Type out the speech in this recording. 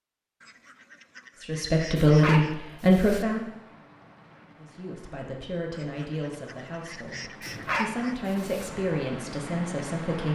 respectability, and profound youth by the Puritan ideals of the household, he sometimes experienced a sense of suffocation.